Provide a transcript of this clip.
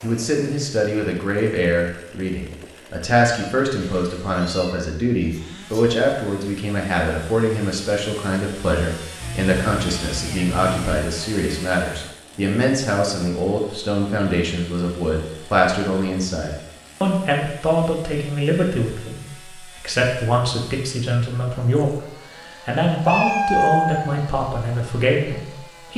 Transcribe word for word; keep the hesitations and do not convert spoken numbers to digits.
He would sit in his study with a grave air, reading, a task he first imposed upon himself as a duty, but which afterwards became a habit, affording him a special kind of pleasure in the consciousness of being occupied with serious matters. The immense house on the old stone foundations was of wood, plastered only inside. No one ever thought of taking a liberty with him, except once a tipsy gentleman from York, and I'm bound to own that my papa never forgave me.